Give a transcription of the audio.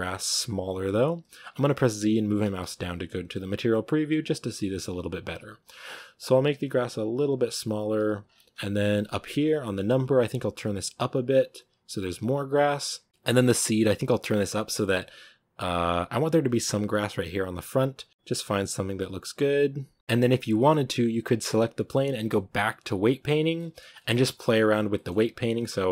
grass smaller though. I'm going to press Z and move my mouse down to go to the material preview just to see this a little bit better. So I'll make the grass a little bit smaller, and then up here on the number, I think I'll turn this up a bit so there's more grass. And then the seed, I think I'll turn this up so that I want there to be some grass right here on the front. Just find something that looks good. And then if you wanted to, you could select the plane and go back to weight painting and just play around with the weight painting. So